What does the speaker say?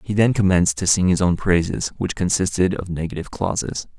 He then commenced to sing his own praises, which consisted of negative clauses.